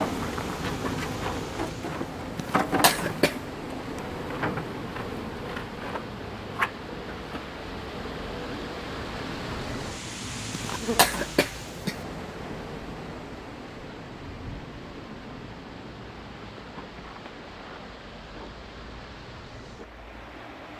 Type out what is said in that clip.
(no speech)